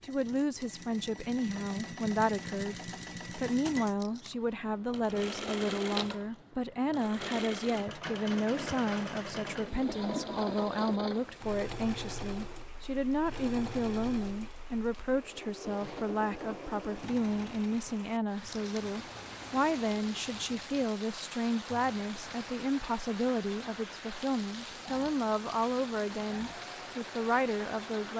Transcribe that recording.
She would lose his friendship anyhow when that occurred, but meanwhile she would have the letters a little longer. But Anna had as yet given no sign of such repentance, although Alma looked for it anxiously. She did not even feel lonely, and reproached herself for lack of proper feeling in missing Anna so little. Why then should she feel this strange gladness at the impossibility of its fulfillment? Fell in love all over again with the writer of those